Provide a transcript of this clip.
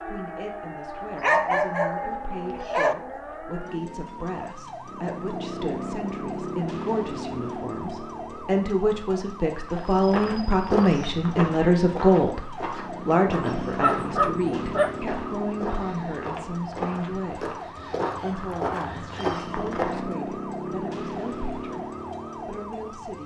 Between it and the square was a marble-paved court with gates of brass, at which stood sentries in gorgeous uniforms, and to which was affixed the following proclamation in letters of gold, large enough for Agnes to read, kept growing upon her in some strange way, until at last she was fully persuaded that it was no picture, but a real city